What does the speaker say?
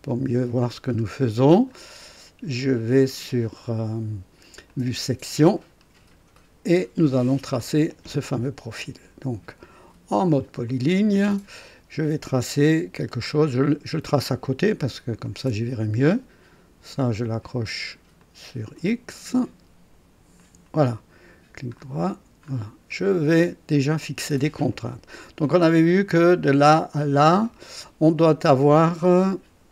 Pour mieux voir ce que nous faisons, je vais sur Vue section et nous allons tracer ce fameux profil. Donc en mode polyligne, je vais tracer quelque chose, je le trace à côté parce que comme ça j'y verrai mieux. Ça je l'accroche sur X, voilà, clic droit, voilà. Je vais déjà fixer des contraintes. Donc on avait vu que de là à là, on doit avoir